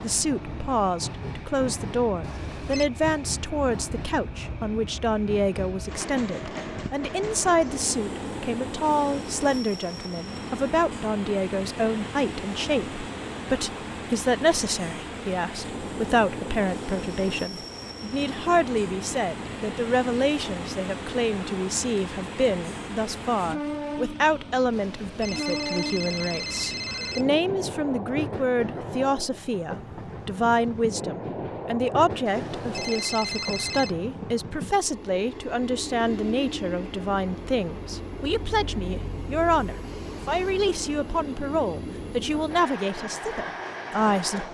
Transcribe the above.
The suit paused to close the door, then advanced towards the couch on which Don Diego was extended, and inside the suit came a tall, slender gentleman of about Don Diego's own height and shape. "But is that necessary?" he asked, without apparent perturbation. It need hardly be said that the revelations they have claimed to receive have been, thus far, without element of benefit to the human race. The name is from the Greek word theosophia, divine wisdom, and the object of theosophical study is professedly to understand the nature of divine things. Will you pledge me, your honor, if I release you upon parole, that you will navigate us thither? Aye,